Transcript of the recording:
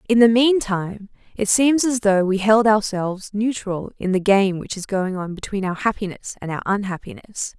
In the meantime, it seems as though we held ourselves neutral in the game which is going on between our happiness and our unhappiness.